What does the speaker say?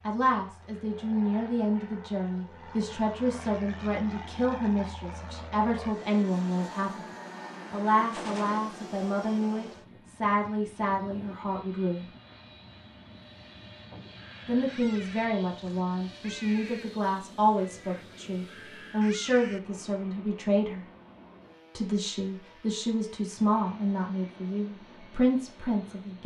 At last, as they drew near the end of the journey, this treacherous servant threatened to kill her mistress if she ever told anyone what had happened. Alas, alas, if thy mother knew it, sadly, sadly, her heart would rue. Then the queen was very much alarmed, for she knew that the glass always spoke the truth, and was sure that the servant had betrayed her. To the shoe is too small and not made for you. Prince, prince of the